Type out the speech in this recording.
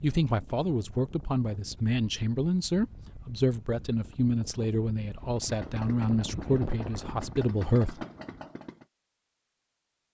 "You think my father was worked upon by this man Chamberlain, sir?" observed Bretton a few minutes later, when they had all sat down round Mr. Quarterpage's hospitable hearth.